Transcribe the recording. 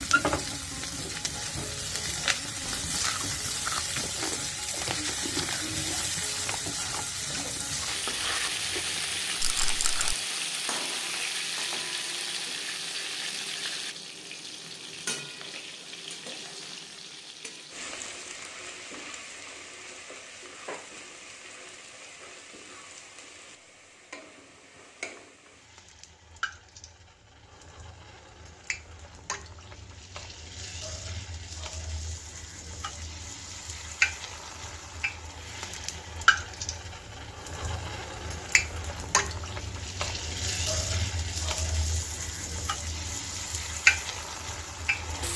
(no speech)